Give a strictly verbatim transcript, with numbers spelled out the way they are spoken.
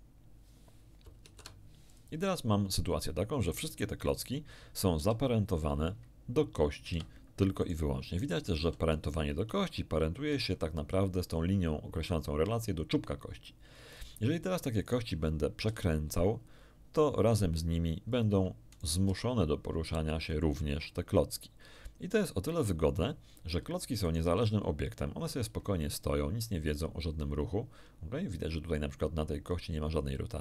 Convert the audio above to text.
I teraz mam sytuację taką, że wszystkie te klocki są zaparentowane do kości tylko i wyłącznie. Widać też, że parentowanie do kości parentuje się tak naprawdę z tą linią określającą relację do czubka kości. Jeżeli teraz takie kości będę przekręcał, to razem z nimi będą zmuszone do poruszania się również te klocki. I to jest o tyle wygodne, że klocki są niezależnym obiektem. One sobie spokojnie stoją, nic nie wiedzą o żadnym ruchu. Okay? Widać, że tutaj na przykład na tej kości nie ma żadnej rotacji.